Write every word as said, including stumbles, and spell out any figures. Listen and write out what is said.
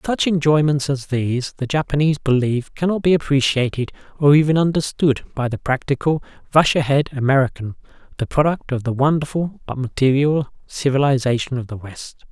Such enjoyments as these, the Japanese believe, cannot be appreciated or even understood by the practical, rush-ahead American, the product of the wonderful but material civilization of the West.